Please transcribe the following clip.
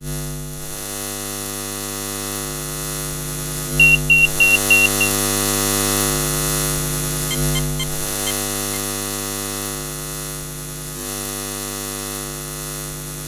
(no speech)